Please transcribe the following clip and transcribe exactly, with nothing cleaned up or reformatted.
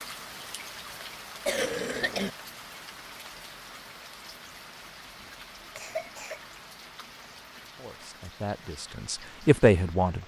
At that distance, if they had wanted